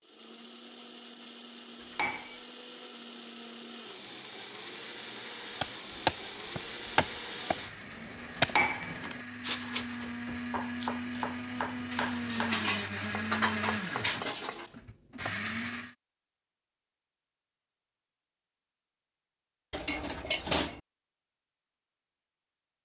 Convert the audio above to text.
(no speech)